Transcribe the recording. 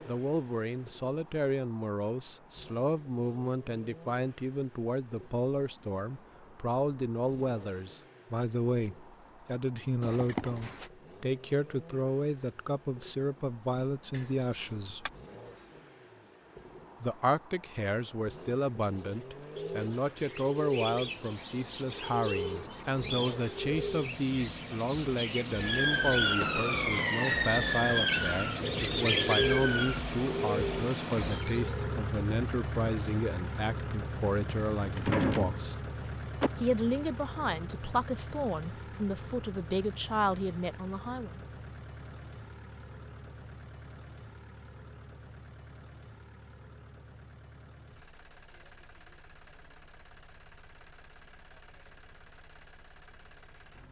The wolverine, solitary and morose, slow of movement and defiant even towards the polar storm, prowled in all weathers. "By the way," added he in a low tone, "take care to throw away that cup of syrup of violets in the ashes." The Arctic hares were still abundant, and not yet overwild from ceaseless harrying, and though the chase of these long-legged and nimble leapers was no facile affair, it was by no means too arduous for the tastes of an enterprising and active forager like Blue Fox. He had lingered behind to pluck a thorn from the foot of a beggar child he had met on the highway.